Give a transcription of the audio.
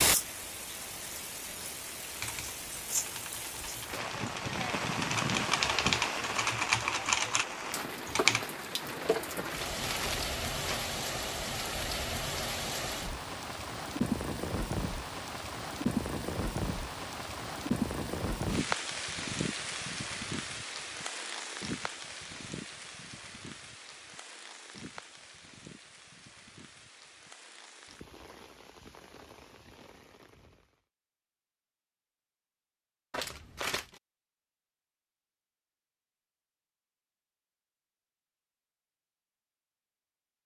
(no speech)